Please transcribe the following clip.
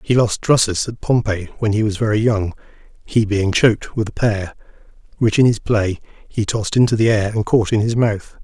He lost Drusus at Pompeii when he was very young, he being choked with a pear, which in his play he tossed into the air and caught in his mouth.